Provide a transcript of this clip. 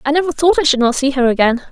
I never thought I should not see her again.